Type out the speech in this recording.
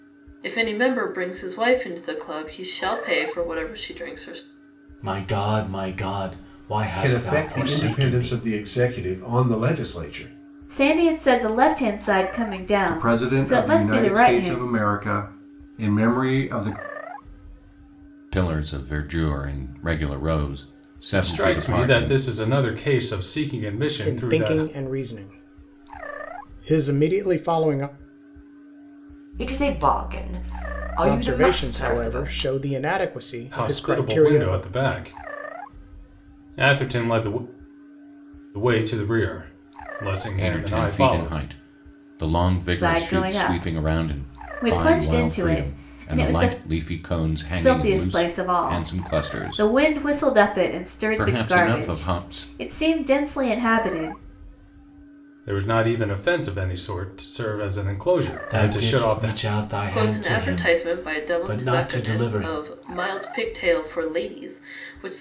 If any member brings his wife into the club, he shall pay for whatever she drinks or... My God, why hast thou forsaken me? Can affect the independence of the executive on the legislature. Sandy had said the left-hand side coming down. The President of the United States of America, in memory of the... Pillars of verdure in regular rows. It strikes me that this is another case of seeking admission through thinking and reasoning. His immediately following up... It is a bargain. Observations, however, show the inadequacy of his criteria. Window at the back. Atherton led the way to the rear. Lessingham and I followed. 10 feet in height. The long, vigorous shoots sweeping around in fine, wild freedom, and the light, leafy cones hanging in loose, handsome clusters. The wind whistled up it and stirred the garbage. Perhaps enough of hops. It seemed densely inhabited. There was not even a fence of any sort to serve as an enclosure, and to shut off reach out thy hand to him, advertisement by a double tobacconist of mild pigtail for ladies, which